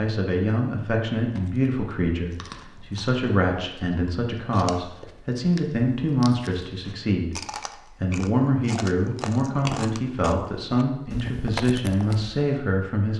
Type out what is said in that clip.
of a young, affectionate, and beautiful creature, to such a wretch and in such a cause, had seemed a thing too monstrous to succeed. And the warmer he grew, the more confident he felt that some interposition must save her from his